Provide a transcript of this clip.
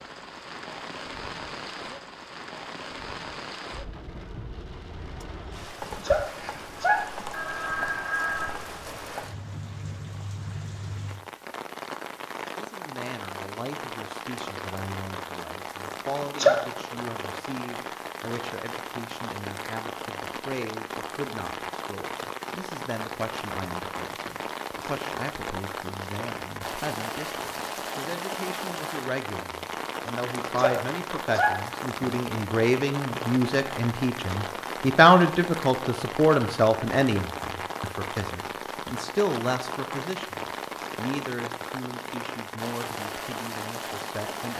Including engraving, music, and teaching, he found it difficult to support himself in any of them, for physics, and still less for physicians. Neither is the human species more to be pitied in this respect than